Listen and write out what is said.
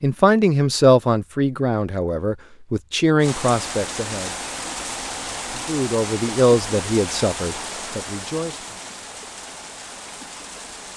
In finding himself on free ground, however, with cheering prospects ahead, he brooded over the ills that he had suffered, but rejoiced